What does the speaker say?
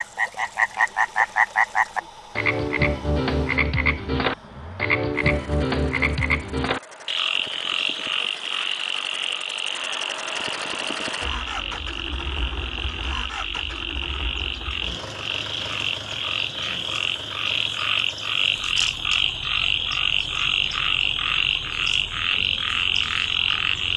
(no speech)